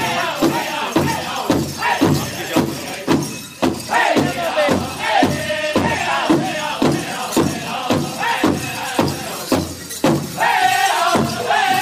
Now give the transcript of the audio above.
(no speech)